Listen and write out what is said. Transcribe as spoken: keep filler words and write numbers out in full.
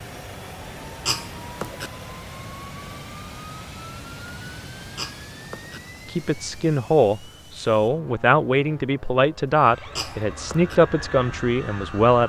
Keep its skin whole, so, without waiting to be polite to Dot, it had sneaked up its gum tree and was well out